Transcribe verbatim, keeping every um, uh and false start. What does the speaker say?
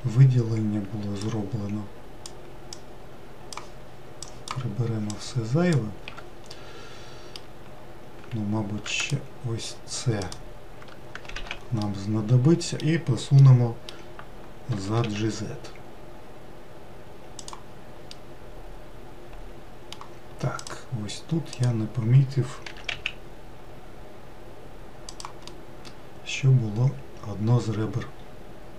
виділення було зроблено. Приберемо все зайве. Ну, мабуть, ще ось це нам знадобиться і посунемо за джі зет. Так, ось тут я не помітив, що було одно з ребер